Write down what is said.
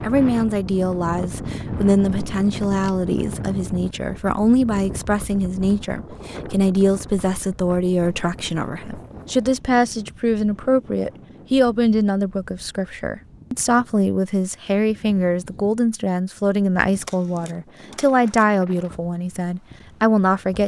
Every man's ideal lies within the potentialities of his nature, for only by expressing his nature can ideals possess authority or attraction over him. Should this passage prove inappropriate, he opened another book of scripture. Softly with his hairy fingers the golden strands floating in the ice-cold water. "Till I die, O beautiful one," he said, "I will not forget